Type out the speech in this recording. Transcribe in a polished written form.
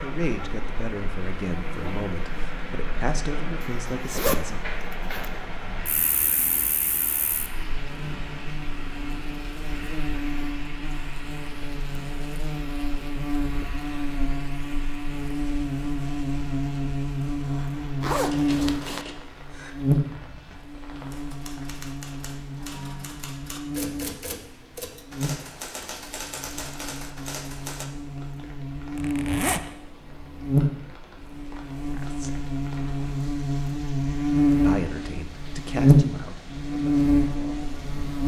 Her rage got the better of her again for a moment, but it passed over her face like a spasm. I entertain to cast you out.